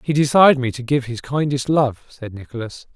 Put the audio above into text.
He desired me to give his kindest love, said Nicholas.